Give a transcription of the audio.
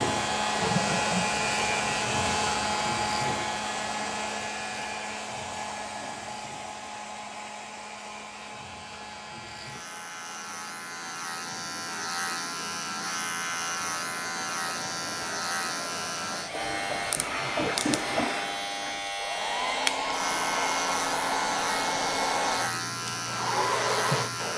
(no speech)